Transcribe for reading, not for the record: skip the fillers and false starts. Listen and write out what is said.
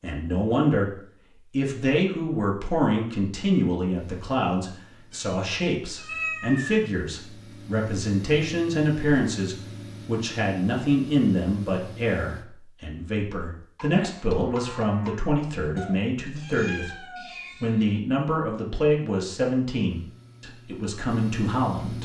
And no wonder, if they who were poring continually at the clouds saw shapes and figures, representations and appearances which had nothing in them but air and vapor. The next bull was from the 23rd of May to the 30th, when the number of the plague was 17. It was coming to Holland.